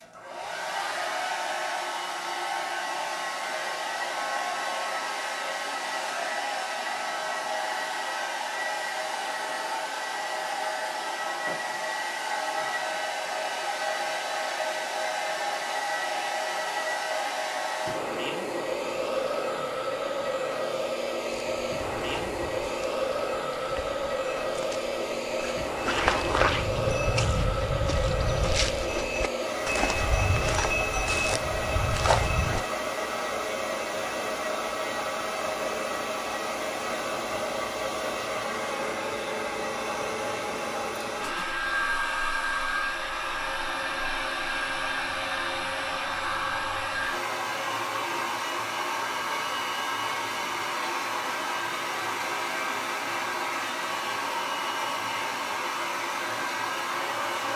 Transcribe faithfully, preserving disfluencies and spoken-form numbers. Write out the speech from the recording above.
(no speech)